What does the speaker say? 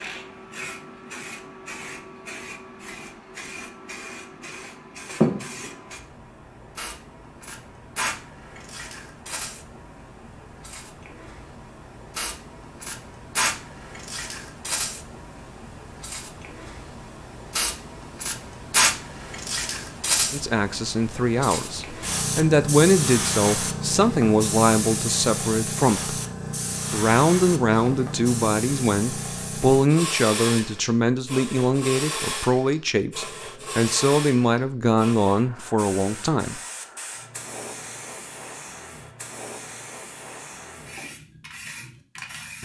its axis in 3 hours, and that when it did so, something was liable to separate from it. Round and round the two bodies went, pulling each other into tremendously elongated or prolate shapes, and so they might have gone on for a long time.